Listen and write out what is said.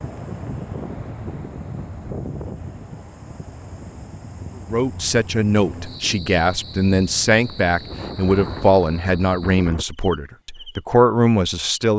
Wrote such a note, she gasped, and then sank back and would have fallen had not Raymond supported her. The courtroom was as still